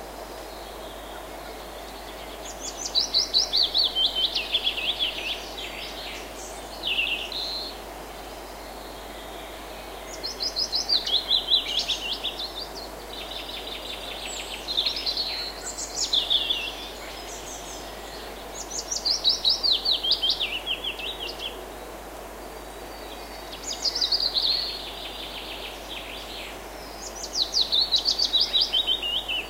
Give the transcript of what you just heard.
(no speech)